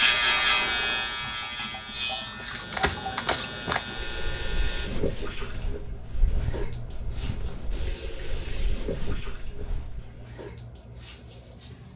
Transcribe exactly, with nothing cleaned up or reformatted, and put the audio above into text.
(no speech)